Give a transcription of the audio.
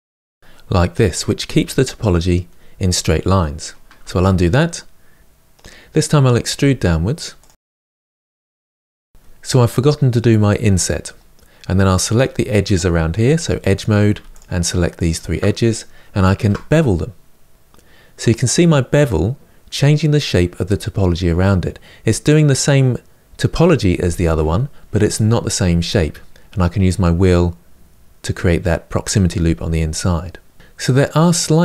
like this, which keeps the topology in straight lines. So I'll undo that. This time I'll extrude downwards. So I've forgotten to do my inset, and then I'll select the edges around here, so edge mode, and select these 3 edges, and I can bevel them. So you can see my bevel changing the shape of the topology around it. It's doing the same topology as the other one, but it's not the same shape, and I can use my wheel to create that proximity loop on the inside. So there are slight